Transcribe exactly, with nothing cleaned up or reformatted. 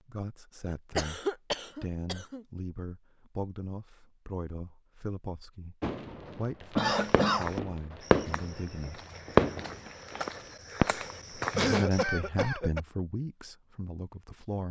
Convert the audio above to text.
Gott Sattler, Dan, Lieber, Bogdanov, Broido, Filipovsky, White Fox, Palawai, and Indignant. Evidently had been for weeks from the look of the floor.